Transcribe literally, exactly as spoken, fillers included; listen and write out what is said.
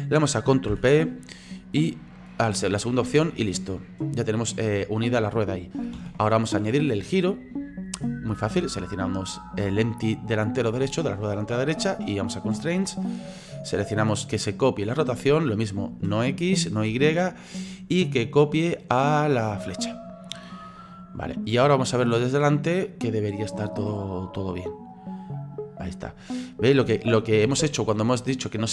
Le damos a control P y a la segunda opción y listo. Ya tenemos eh, unida la rueda ahí. Ahora vamos a añadirle el giro. Muy fácil, seleccionamos el empty delantero derecho de la rueda delantera derecha y vamos a Constraints. Seleccionamos que se copie la rotación, lo mismo, no X, no Y, y que copie a la flecha. Vale, y ahora vamos a verlo desde delante, que debería estar todo, todo bien. Ahí está. ¿Veis lo que, lo que hemos hecho cuando hemos dicho que no se